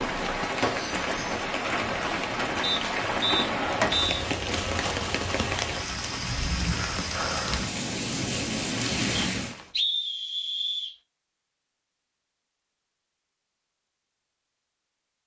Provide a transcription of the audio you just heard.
(no speech)